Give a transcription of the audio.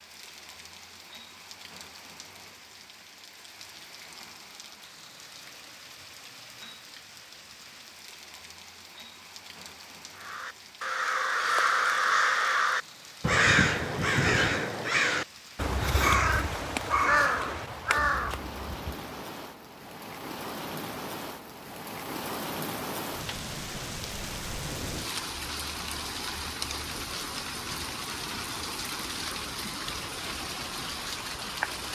(no speech)